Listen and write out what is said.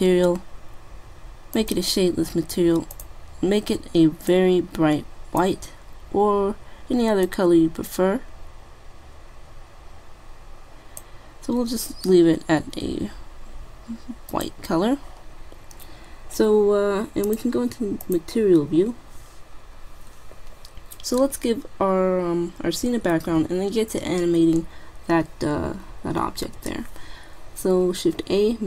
material, make it a shadeless material, make it a very bright white or any other color you prefer. So we'll just leave it at a white color. So and we can go into material view. So let's give our scene a background and then get to animating that that object there. So Shift A,